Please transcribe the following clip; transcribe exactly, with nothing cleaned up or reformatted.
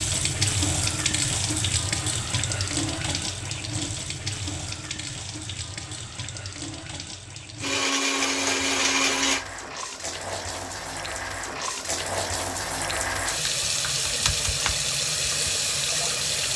(no speech)